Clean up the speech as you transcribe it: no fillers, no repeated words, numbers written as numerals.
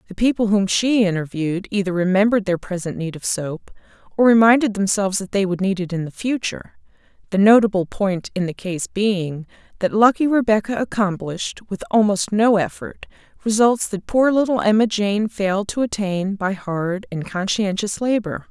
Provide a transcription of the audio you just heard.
The people whom she interviewed either remembered their present need of soap or reminded themselves that they would need it in the future. The notable point in the case being that lucky Rebecca accomplished, with almost no effort, results that poor little Emma Jane failed to attain by hard and conscientious labor.